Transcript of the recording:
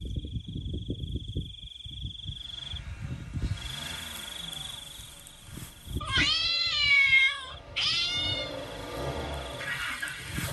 (no speech)